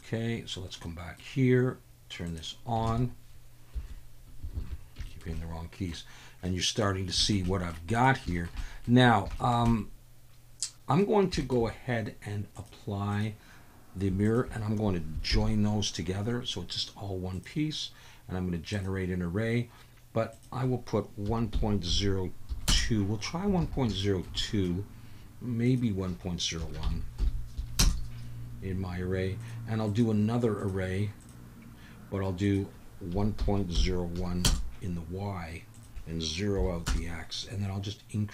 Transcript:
Okay, so let's come back here, turn this on, keep hitting the wrong keys, and you're starting to see what I've got here. Now, I'm going to go ahead and apply the mirror, and I'm going to join those together so it's just all one piece, and I'm going to generate an array, but I will put 1.02, we'll try 1.02, maybe 1.01 in my array, and I'll do another array, but I'll do 1.01 in the Y and 0 out the X, and then I'll just increase